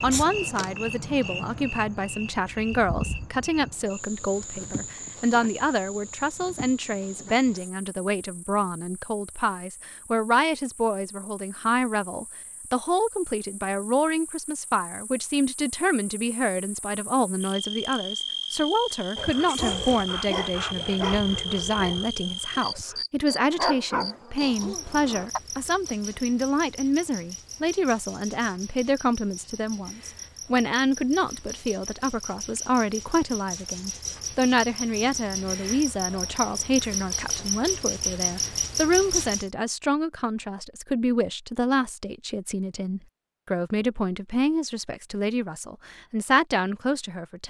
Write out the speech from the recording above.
On one side was a table occupied by some chattering girls, cutting up silk and gold paper, and on the other were trestles and trays bending under the weight of brawn and cold pies, where riotous boys were holding high revel, the whole completed by a roaring Christmas fire, which seemed determined to be heard in spite of all the noise of the others. Sir Walter could not have borne the degradation of being known to design letting his house. It was agitation, pain, pleasure, a something between delight and misery. Lady Russell and Anne paid their compliments to them once, when Anne could not but feel that Uppercross was already quite alive again. Though neither Henrietta, nor Louisa, nor Charles Hayter, nor Captain Wentworth were there, the room presented as strong a contrast as could be wished to the last state she had seen it in. Grove made a point of paying his respects to Lady Russell, and sat down close to her for 10